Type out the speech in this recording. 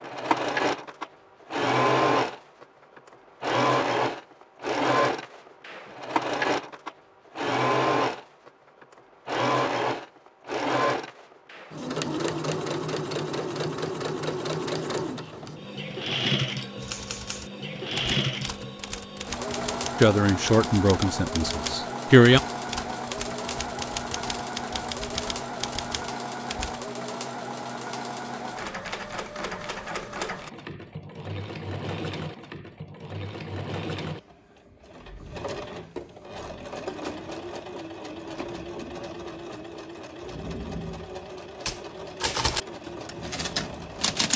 Gathering short and broken sentences. Curiosity.